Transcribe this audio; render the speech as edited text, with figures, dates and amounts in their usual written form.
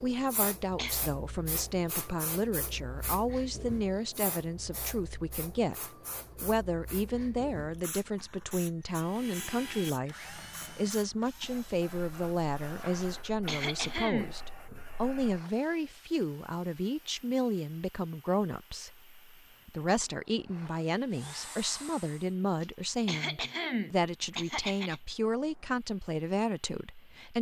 We have our doubts, though, from the stamp upon literature, always the nearest evidence of truth we can get, whether, even there, the difference between town and country life is as much in favor of the latter as is generally supposed. Only a very few out of each million become grown-ups. The rest are eaten by enemies or smothered in mud or sand. That it should retain a purely contemplative attitude